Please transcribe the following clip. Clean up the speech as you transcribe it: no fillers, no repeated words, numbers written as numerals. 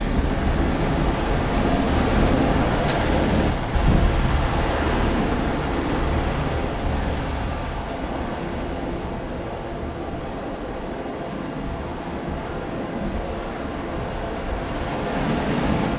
(no speech)